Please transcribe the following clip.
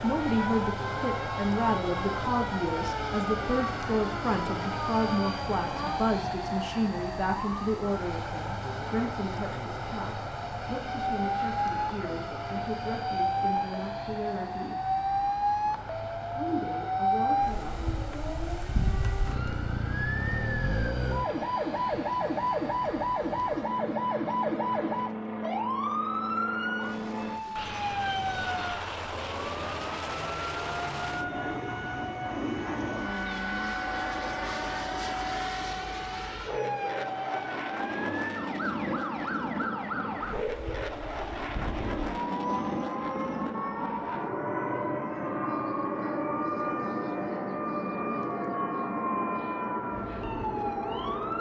Nobody heard the click and rattle of the cog wheels as the third-floor front of the Frogmore Flats buzzed its machinery back into the order again. Gregson touched his cap, looked between the chestnut ears, and took refuge in vernacularity. One day a well got up.